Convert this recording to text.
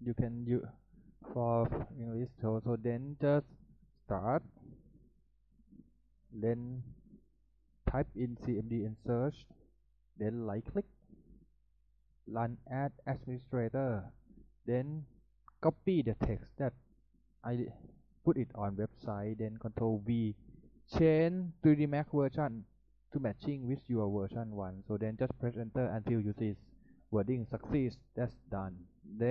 you can use for English. So then just start, then type in CMD and search, then right click, run as administrator, then copy the text that I put it on website, then Ctrl V, change 3D Max version to matching with your version 1. So then just press enter until you see wording succeeds. That's done.